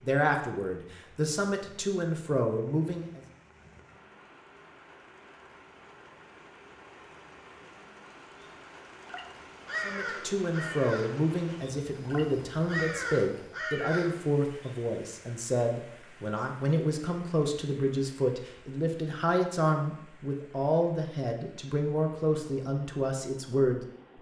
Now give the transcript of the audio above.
Thereafterward, the summit to and fro, moving as if it were the tongue that spake, it uttered forth a voice, and said, when it was come close to the bridge's foot, it lifted high its arm with all the head to bring more closely unto us its word,